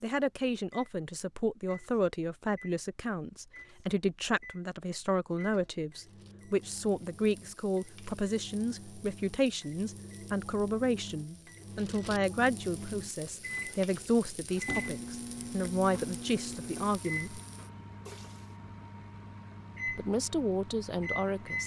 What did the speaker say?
They had occasion often to support the authority of fabulous accounts and to detract from that of historical narratives, which sought the Greeks called propositions, refutations, and corroboration, until by a gradual process they have exhausted these topics and arrived at the gist of the argument. But Mr. Waters and Oricus